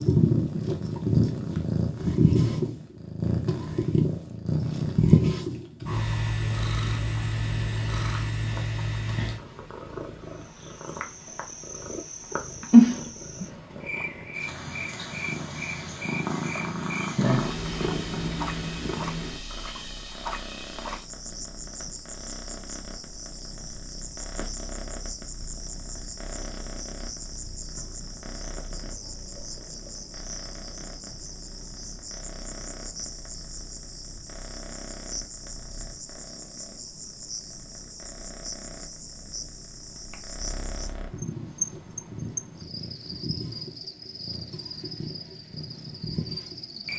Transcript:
(no speech)